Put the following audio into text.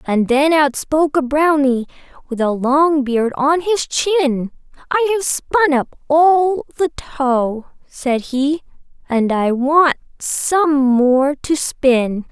And then out spoke a brownie with a long beard on his chin. "I have spun up all the tow," said he, "and I want some more to spin."